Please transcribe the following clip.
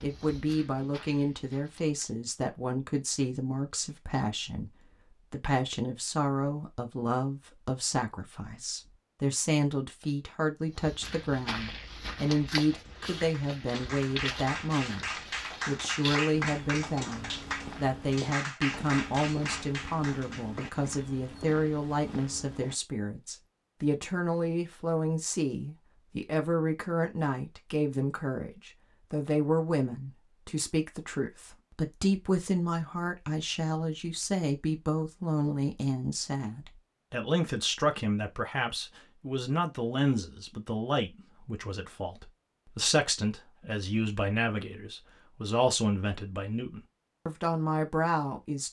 It would be by looking into their faces that one could see the marks of passion, the passion of sorrow, of love, of sacrifice. Their sandaled feet hardly touched the ground, and indeed could they have been weighed at that moment, it surely had been found that they had become almost imponderable because of the ethereal lightness of their spirits. The eternally flowing sea, the ever-recurrent night gave them courage, though they were women, to speak the truth. But deep within my heart I shall, as you say, be both lonely and sad. At length it struck him that perhaps it was not the lenses, but the light which was at fault. The sextant, as used by navigators, was also invented by Newton. Carved on my brow is